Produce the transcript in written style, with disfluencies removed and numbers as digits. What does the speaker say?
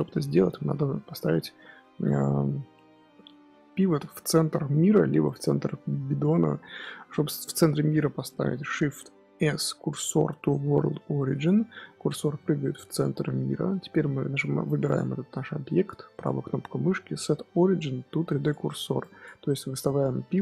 Чтобы это сделать, надо поставить пивот в центр мира, либо в центр бидона. Чтобы в центре мира поставить Shift-S, курсор to World Origin. Курсор прыгает в центр мира. Теперь мы выбираем этот наш объект, правой кнопкой мышки, Set Origin to 3D курсор. То есть выставляем пивот